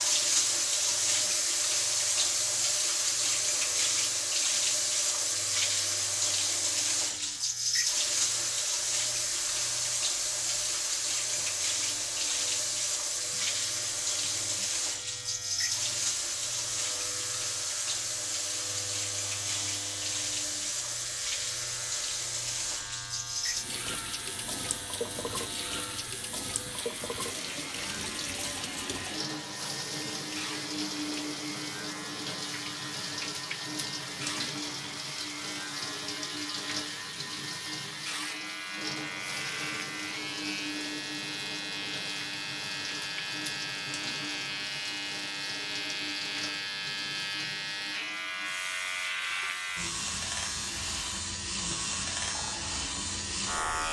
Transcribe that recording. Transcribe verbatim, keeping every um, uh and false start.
(no speech)